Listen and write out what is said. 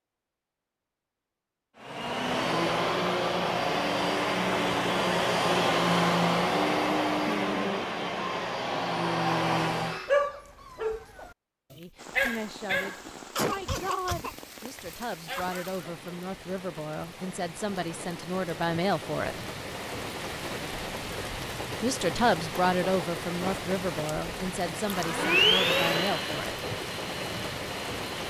And I shouted, "My God!" Mr. Tubbs brought it over from North Riverboro and said somebody sent an order by mail for it. Mr. Tubbs brought it over from North Riverboro and said somebody sent an order by mail for it.